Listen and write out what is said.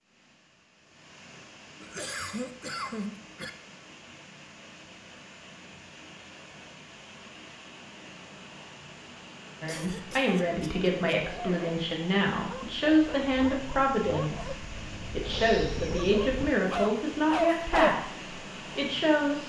I am ready to give my explanation now. It shows the hand of Providence. It shows that the age of miracles is not yet past. It shows